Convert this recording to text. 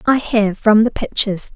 I hear from the pictures